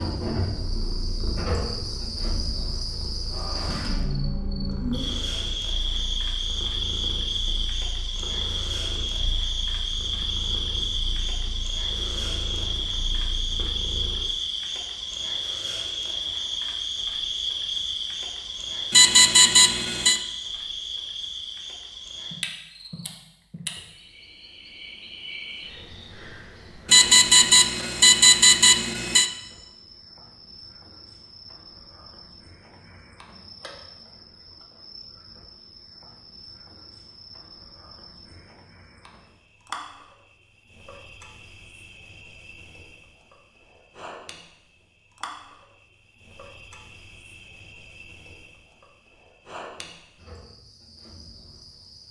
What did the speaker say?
(no speech)